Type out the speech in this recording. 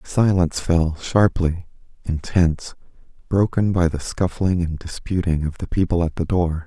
Silence fell sharply, intense, broken by the scuffling and disputing of the people at the door.